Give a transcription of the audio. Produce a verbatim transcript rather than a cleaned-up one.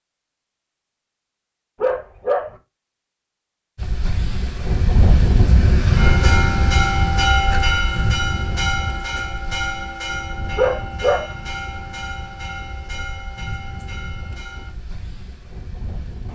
(no speech)